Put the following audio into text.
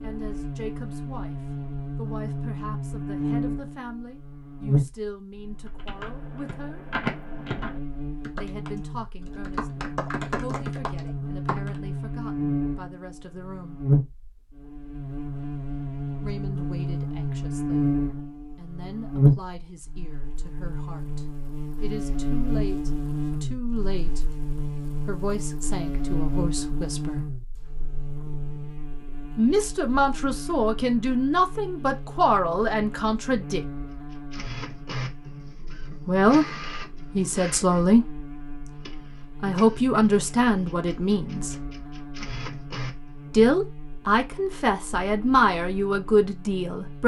And as Jacob's wife, the wife perhaps of the head of the family, you still mean to quarrel with her? They had been talking earnestly, totally forgetting and apparently forgotten by the rest of the room. Raymond waited anxiously, and then applied his ear to her heart. "It is too late, too late." Her voice sank to a hoarse whisper. "Mr. Montresor can do nothing but quarrel and contradict." "Well," he said slowly, "I hope you understand what it means." "Dill, I confess I admire you a good deal.